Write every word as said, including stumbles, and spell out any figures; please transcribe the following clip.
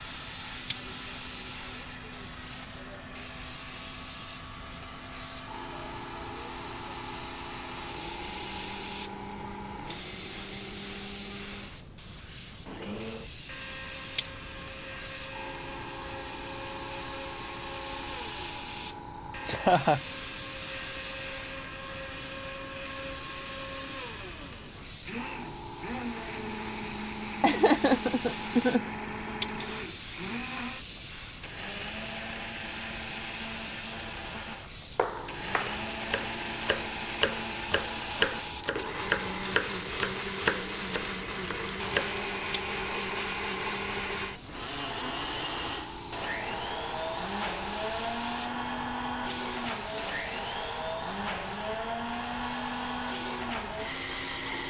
(no speech)